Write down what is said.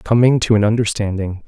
coming to an understanding